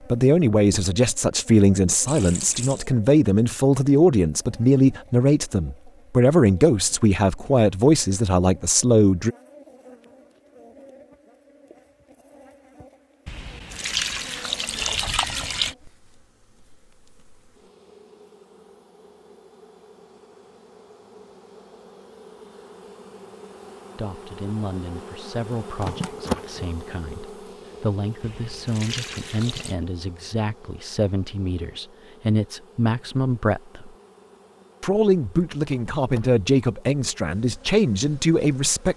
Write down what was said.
But the only ways to suggest such feelings in silence do not convey them in full to the audience, but merely narrate them. Wherever in Ghosts we have quiet voices that are like the slow adopted in London for several projects of the same kind. The length of this cylinder from end to end is exactly 70 meters, and its maximum breadth. Crawling, bootlicking carpenter Jacob Engstrand is changed into a